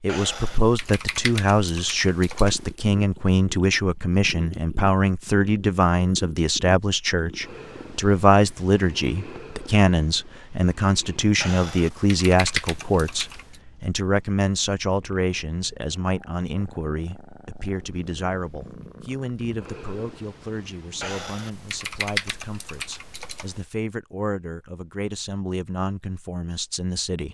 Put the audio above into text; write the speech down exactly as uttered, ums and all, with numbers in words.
It was proposed that the two houses should request the king and queen to issue a commission empowering thirty divines of the established church to revise the liturgy, the canons, and the constitution of the ecclesiastical courts, and to recommend such alterations as might on inquiry appear to be desirable. Few indeed of the parochial clergy were so abundantly supplied with comforts as the favorite orator of a great assembly of nonconformists in the city.